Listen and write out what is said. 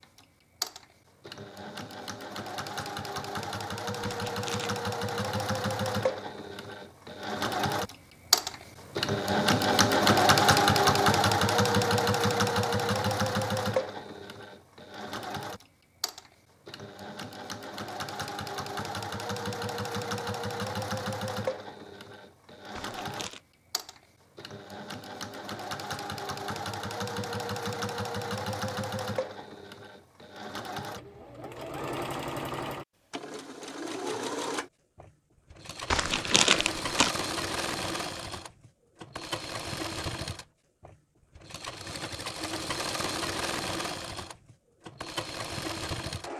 (no speech)